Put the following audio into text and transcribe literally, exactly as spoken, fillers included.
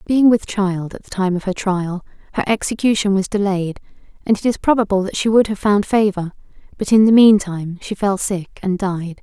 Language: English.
Being with child at the time of her trial, her execution was delayed, and it is probable that she would have found favour, but in the meantime she fell sick and died.